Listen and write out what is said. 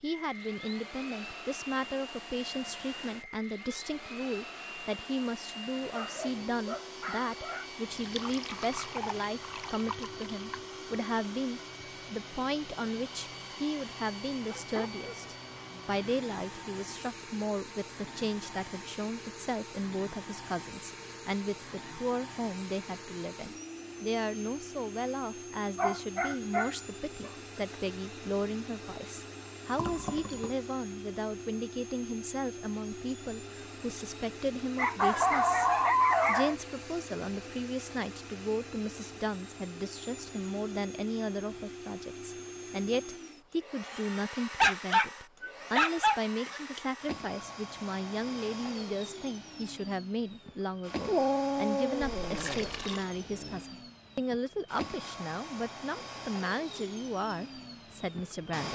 He had been independent. This matter of a patient's treatment and the distinct rule that he must do or see done that which he believed best for the life committed to him would have been the point on which he would have been the sturdiest. By daylight he was struck more with the change that had shown itself in both of his cousins, and with the poor home they had to live in. "They are no so well off as they should be, more's the pity," said Peggy, lowering her voice. How was he to live on without vindicating himself among people who suspected him of baseness? Jane's proposal on the previous night to go to Mrs. Dunn's had distressed him more than any other of her projects, and yet he could do nothing to prevent it, unless by making the sacrifice which my young lady readers think he should have made long ago, and given up the estate to marry his cousin. "Getting a little uppish now, but not the manager you are," said Mr. Brandon.